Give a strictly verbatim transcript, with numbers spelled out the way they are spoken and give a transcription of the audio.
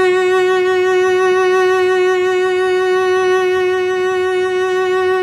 (no speech)